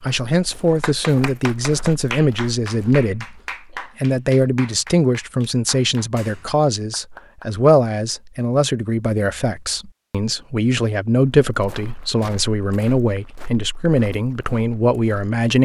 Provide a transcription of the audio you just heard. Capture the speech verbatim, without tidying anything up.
I shall henceforth assume that the existence of images is admitted, and that they are to be distinguished from sensations by their causes, as well as, in a lesser degree, by their effects. We usually have no difficulty, so long as we remain awake, in discriminating between what we are imagining